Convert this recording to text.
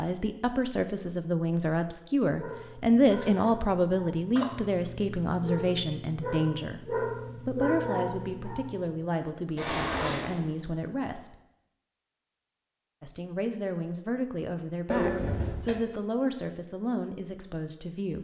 The upper surfaces of the wings are obscure, and this, in all probability, leads to their escaping observation and danger. But butterflies would be particularly liable to be attacked by their enemies when at rest. Raise their wings vertically over their backs so that the lower surface alone is exposed to view.